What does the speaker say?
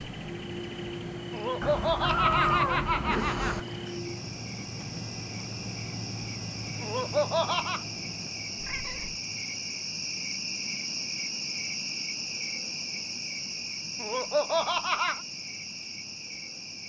(no speech)